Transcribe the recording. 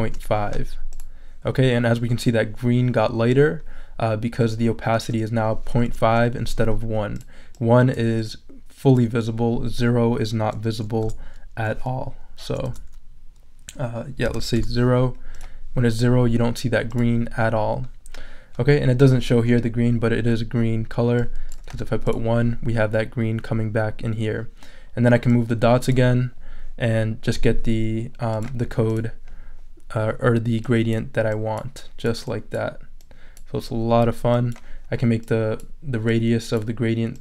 0.5. Okay, and as we can see, that green got lighter because the opacity is now 0.5 instead of 1. 1 is fully visible, 0 is not visible at all. So yeah, let's say 0. When it's 0, you don't see that green at all. Okay, and it doesn't show here the green, but it is a green color, because if I put 1, we have that green coming back in here. And then I can move the dots again and just get the code or the gradient that I want, just like that. So it's a lot of fun. I can make the radius of the gradient